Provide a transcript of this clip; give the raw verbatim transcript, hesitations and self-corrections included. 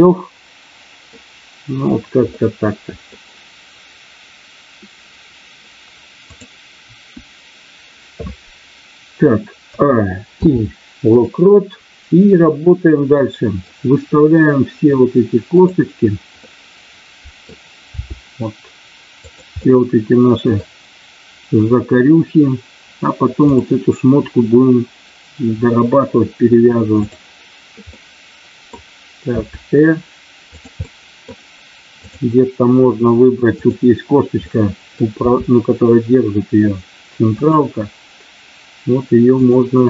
Ух. Ну, вот как-то так-то. Так, А, И, локрот. И работаем дальше. Выставляем все вот эти косточки. Вот. Все вот эти наши закорюхи. А потом вот эту шмотку будем дорабатывать, перевязывать. Так, Т. Где-то можно выбрать. Тут есть косточка, ну, которая держит ее. Централка. Вот ее можно